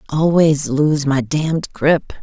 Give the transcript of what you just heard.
Always lose my damned grip.